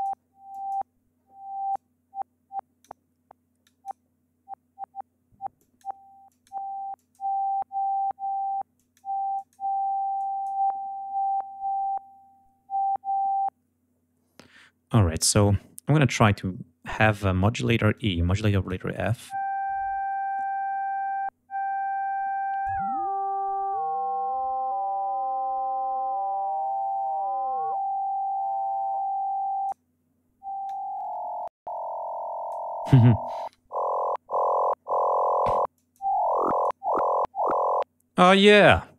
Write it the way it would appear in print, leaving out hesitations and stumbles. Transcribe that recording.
All right, so I'm going to try to have a modulator E, modulator operator F. Oh yeah,